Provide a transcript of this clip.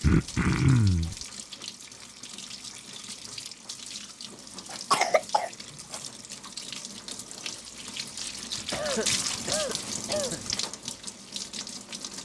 (no speech)